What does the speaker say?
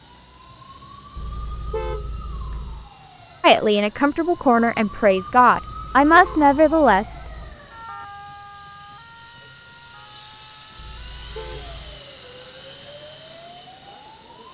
quietly in a comfortable corner and praise God. I must nevertheless